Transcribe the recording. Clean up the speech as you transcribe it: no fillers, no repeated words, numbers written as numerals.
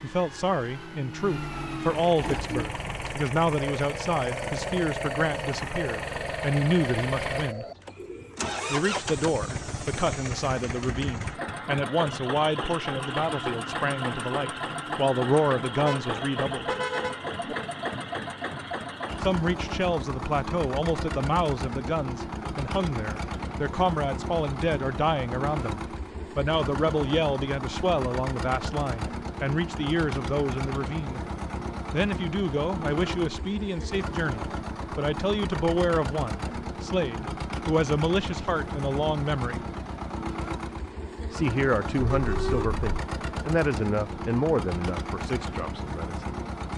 He felt sorry, in truth, for all Vicksburg, because now that he was outside, his fears for Grant disappeared, and he knew that he must win. He reached the door, the cut in the side of the ravine, and at once a wide portion of the battlefield sprang into the light, while the roar of the guns was redoubled. Some reached shelves of the plateau almost at the mouths of the guns, and hung there, their comrades falling dead or dying around them. But now the rebel yell began to swell along the vast line, and reach the ears of those in the ravine. Then if you do go, I wish you a speedy and safe journey, but I tell you to beware of one, Slade, who has a malicious heart and a long memory. See, here are 200 silver pennies, and that is enough, and more than enough for 6 drops of medicine.